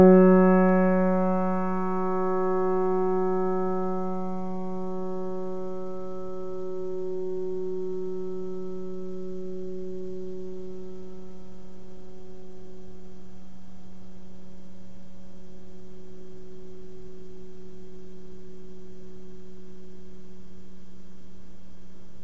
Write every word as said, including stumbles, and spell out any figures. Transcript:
(no speech)